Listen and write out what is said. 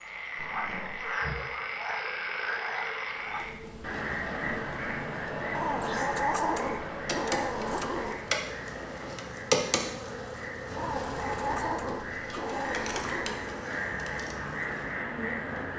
(no speech)